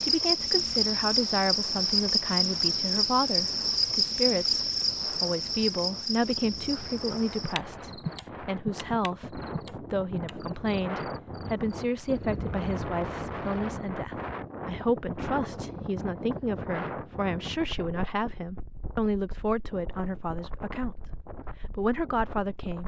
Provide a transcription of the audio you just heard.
She began to consider how desirable something of the kind would be to her father. His spirits, always feeble, now became too frequently depressed, and whose health, though he never complained, had been seriously affected by his wife's illness and death. "I hope and trust he is not thinking of her, for I am sure she would not have him." She only looked forward to it on her father's account. But when her godfather came,